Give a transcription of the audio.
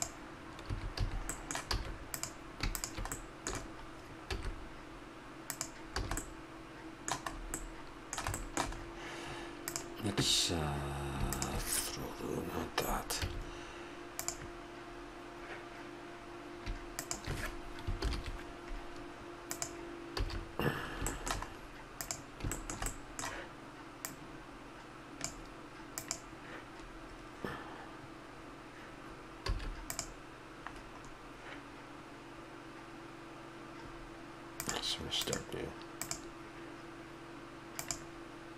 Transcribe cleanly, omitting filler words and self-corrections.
Let's throw them at that. So we'll start new.